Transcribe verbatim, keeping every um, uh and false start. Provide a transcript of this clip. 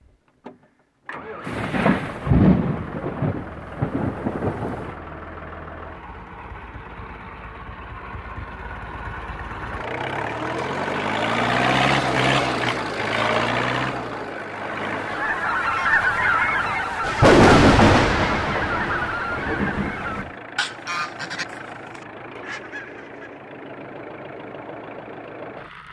(no speech)